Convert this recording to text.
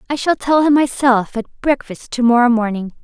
I shall tell him myself at breakfast tomorrow morning.